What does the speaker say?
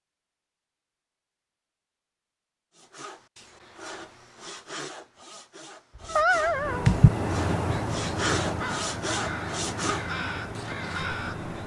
(no speech)